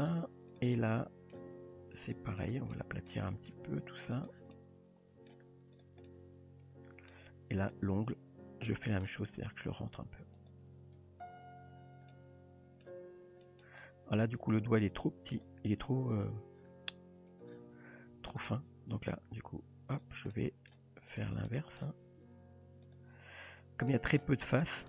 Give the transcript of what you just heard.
Et là, c'est pareil, on va l'aplatir un petit peu, tout ça. Et là, l'ongle, je fais la même chose, c'est-à-dire que je le rentre un peu. Voilà, du coup, le doigt, il est trop petit, il est trop fin. Donc là, du coup, hop, je vais faire l'inverse. Hein. Comme il y a très peu de face,